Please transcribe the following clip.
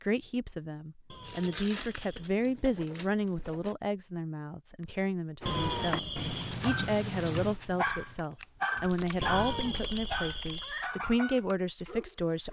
great heaps of them, and the bees were kept very busy running with the little eggs in their mouths and carrying them into the new cell. Each egg had a little cell to itself, and when they had all been put in their places, the queen gave orders to fix doors to